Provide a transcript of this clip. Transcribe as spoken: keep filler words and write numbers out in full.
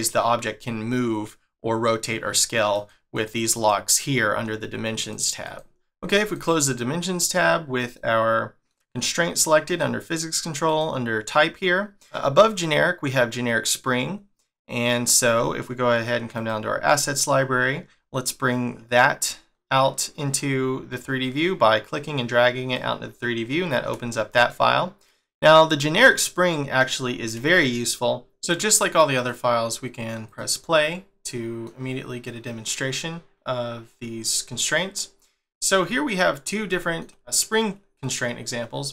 the object can move or rotate or scale with these locks here under the Dimensions tab. Okay, if we close the Dimensions tab with our constraint selected under Physics Control, under Type here, uh, above Generic we have Generic Spring. And so if we go ahead and come down to our Assets library, let's bring that out into the three D view by clicking and dragging it out into the three D view, and that opens up that file. Now the generic spring actually is very useful. So just like all the other files, we can press play to immediately get a demonstration of these constraints. So here we have two different spring constraint examples.